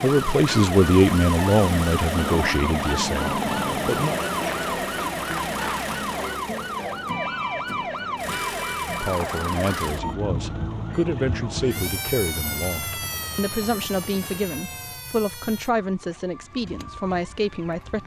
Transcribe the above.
There were places where the 8 men alone might have negotiated the assault, but not. Powerful and agile as he was, Good had ventured safely to carry them along. The presumption of being forgiven, full of contrivances and expedients for my escaping my threat.